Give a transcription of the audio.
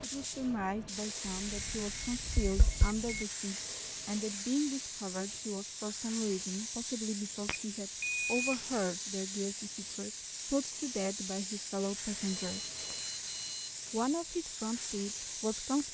It was surmised by some that he was concealed under the sea, and that being discovered he was for some reason, possibly because he had overheard their guilty secret, put to death by his fellow passengers. One of his front seats was